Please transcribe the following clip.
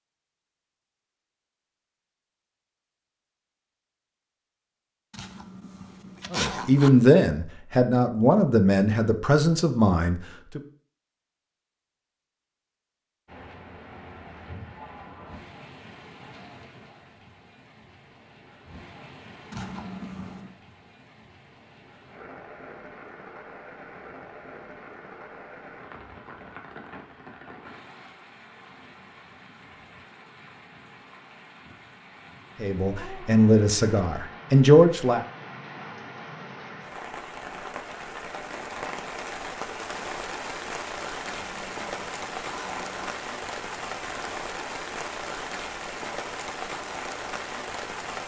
Even then, had not one of the men had the presence of mind to... table and lit a cigar. And George laughed.